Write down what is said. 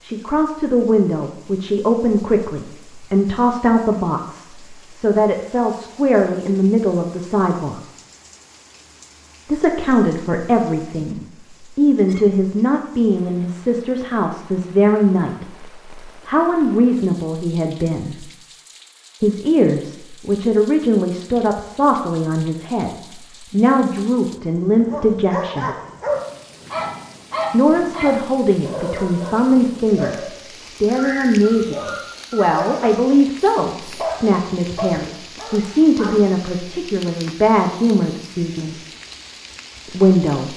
She crossed to the window, which she opened quickly, and tossed out the box, so that it fell squarely in the middle of the sidewalk. This accounted for everything, even to his not being in his sister's house this very night. How unreasonable he had been! His ears, which had originally stood up softly on his head, now drooped in limp dejection. Nora stood holding it between thumb and finger, staring amazedly. "Well, I believe so," snapped Miss Perry, who seemed to be in a particularly bad humor this evening. "Window,"